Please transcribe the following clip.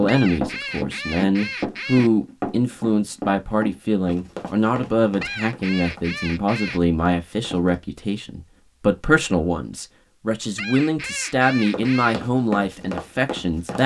Enemies, of course, men who, influenced by party feeling, are not above attacking methods and possibly my official reputation, but personal ones, wretches willing to stab me in my home life and affections.